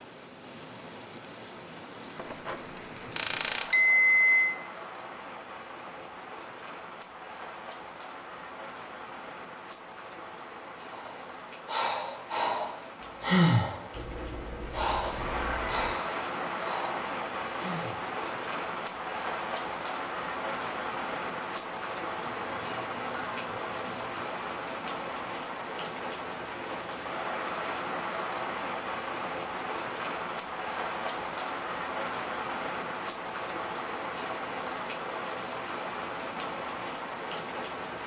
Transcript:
(no speech)